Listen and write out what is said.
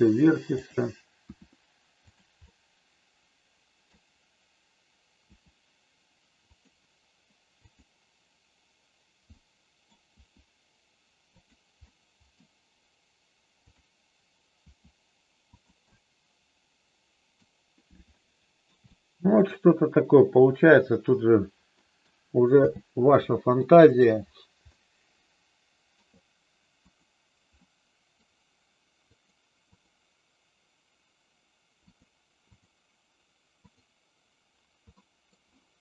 все вертится. Вот что-то такое получается. Тут же уже ваша фантазия.